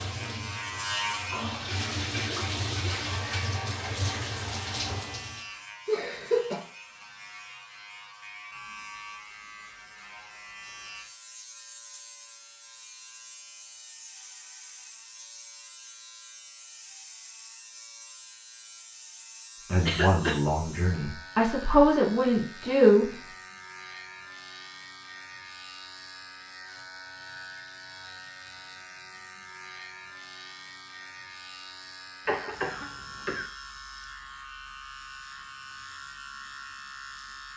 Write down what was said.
And what a long journey. I suppose it wouldn't do.